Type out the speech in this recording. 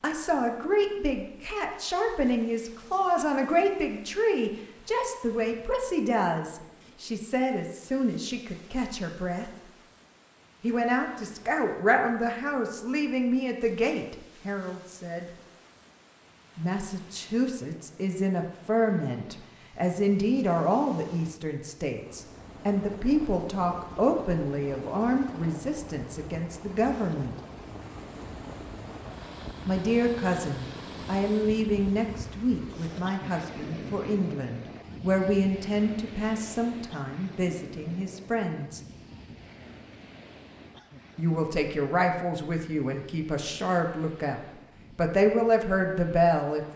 I saw a great big cat sharpening his claws on a great big tree, just the way Pussy does," she said as soon as she could catch her breath. "He went out to scout round the house, leaving me at the gate," Harold said. "Massachusetts is in a ferment, as indeed are all the Eastern States, and the people talk openly of armed resistance against the government. My dear cousin, I am leaving next week with my husband for England, where we intend to pass some time visiting his friends." "You will take your rifles with you and keep a sharp lookout, but they will have heard the bell if